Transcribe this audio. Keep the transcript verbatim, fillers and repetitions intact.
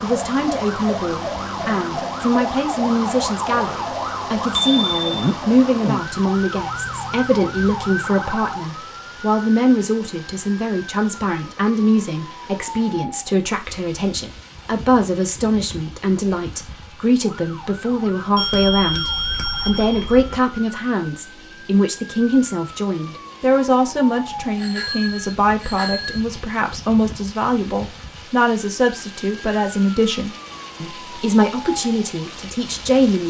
It was time to open the ball, and, from my place in the musicians' gallery, I could see Mary moving about among the guests, evidently looking for a partner, while the men resorted to some very transparent and amusing expedients to attract her attention. A buzz of astonishment and delight greeted them before they were halfway around, and then a great clapping of hands, in which the king himself joined. There was also much training that came as a by-product and was perhaps almost as valuable, not as a substitute but as an addition. Is my opportunity to teach Jane the